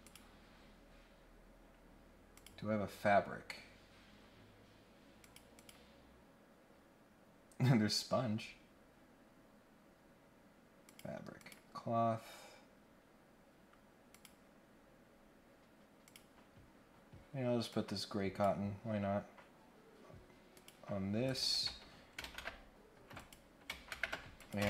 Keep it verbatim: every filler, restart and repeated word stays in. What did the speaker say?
Do I have a fabric? There's sponge. Fabric. Cloth. And I'll just put this gray cotton. Why not? On this. We